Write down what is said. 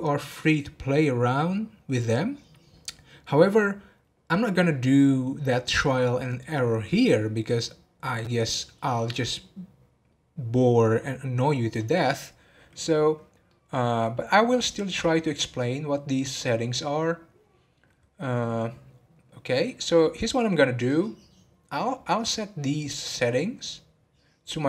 are free to play around with them. However, I'm not gonna do that trial and error here because I guess I'll just bore and annoy you to death. So, but I will still try to explain what these settings are. Okay, so here's what I'm gonna do. I'll set these settings to